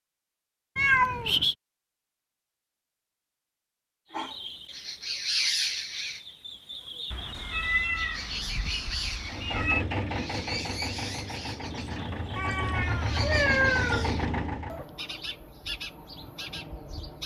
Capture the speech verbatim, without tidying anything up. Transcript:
(no speech)